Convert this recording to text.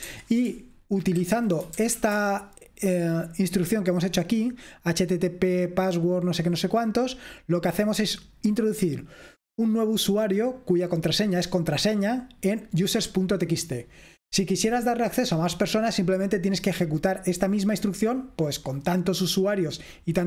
Y utilizando esta instrucción que hemos hecho aquí, http password no sé qué no sé cuántos, lo que hacemos es introducir un nuevo usuario cuya contraseña es contraseña en users.txt. Si quisieras darle acceso a más personas, simplemente tienes que ejecutar esta misma instrucción pues con tantos usuarios y tantos